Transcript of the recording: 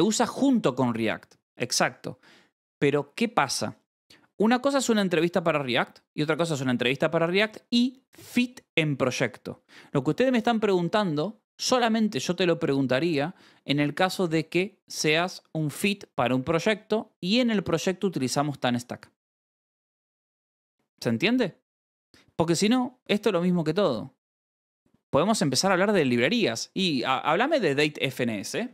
Se usa junto con React, exacto. Pero, ¿qué pasa? Una cosa es una entrevista para React y otra cosa es una entrevista para React y fit en proyecto. Lo que ustedes me están preguntando, solamente yo te lo preguntaría en el caso de que seas un fit para un proyecto y en el proyecto utilizamos TanStack. ¿Se entiende? Porque si no, esto es lo mismo que todo. Podemos empezar a hablar de librerías y háblame de DateFNS.